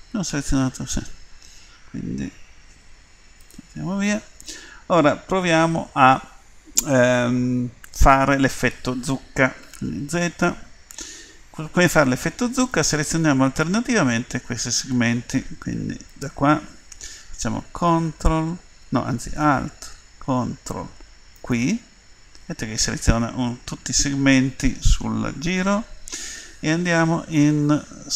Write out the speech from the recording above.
non selezionato, sì. Quindi andiamo via. Ora proviamo a fare l'effetto zucca. Z. Come fare l'effetto zucca? Selezioniamo alternativamente questi segmenti, quindi da qua facciamo Alt, CTRL qui, vedete che seleziona tutti i segmenti sul giro, e andiamo in